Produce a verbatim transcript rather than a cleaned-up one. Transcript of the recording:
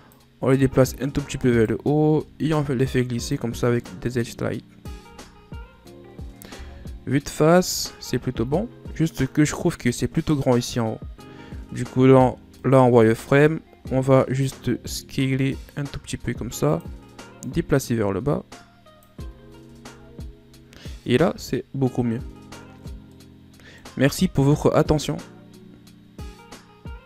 On le déplace un tout petit peu vers le haut et on fait l'effet glisser comme ça avec des edge slide. Vue de face, c'est plutôt bon. Juste que je trouve que c'est plutôt grand ici en haut. Du coup, là, là en wireframe, on va juste scaler un tout petit peu comme ça. Déplacer vers le bas. Et là, c'est beaucoup mieux. Merci pour votre attention.